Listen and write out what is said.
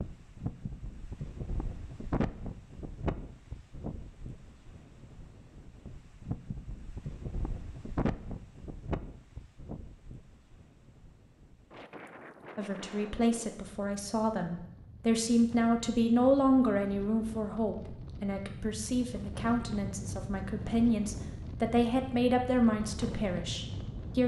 However, to replace it before I saw them, there seemed now to be no longer any room for hope, and I could perceive in the countenances of my companions that they had made up their minds to perish.